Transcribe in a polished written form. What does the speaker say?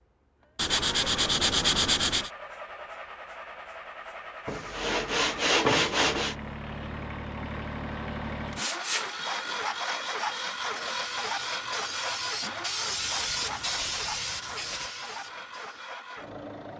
(no speech)